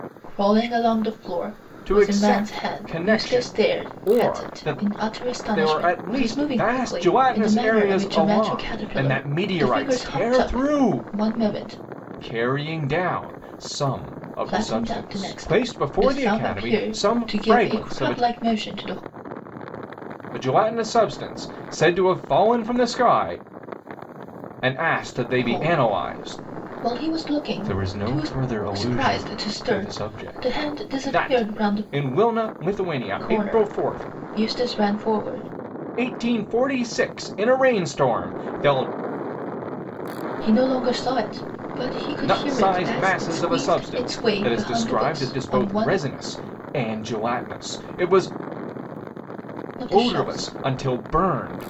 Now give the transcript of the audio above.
Rolling along the floor was a man's head, who still stared at it in utter astonishment. He was moving quickly in the manner of a geometric caterpillar. And that meteorites tear through, 1 moment, carrying down some of the substance placed before the Academy, some fragments of a gelatinous substance said to have fallen from the sky, and asked that they be analyzed. While he was looking, there was no further allusion to the subject. The hand disappeared round the in Wilna, Lithuania, corner. April 4th. Eustace ran forward. 1846, in a rainstorm, He no longer saw it, but he could hear it masses of a substance that is described as both resinous and gelatinous. It was odorless until burned.